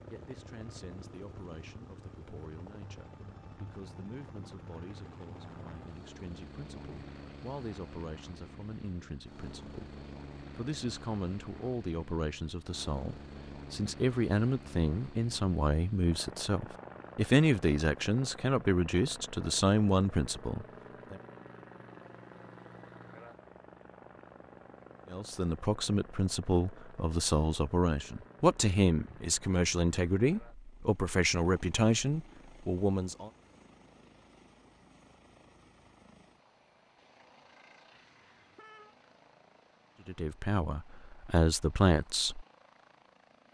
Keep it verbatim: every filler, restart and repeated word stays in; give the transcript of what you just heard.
Yet this transcends the operation of the corporeal nature, because the movements of bodies are caused by an extrinsic principle, while these operations are from an intrinsic principle. For this is common to all the operations of the soul, since every animate thing in some way moves itself. If any of these actions cannot be reduced to the same one principle, else than the proximate principle of the soul's operation. What to him is commercial integrity, or professional reputation, or woman's honor? Power as the plants.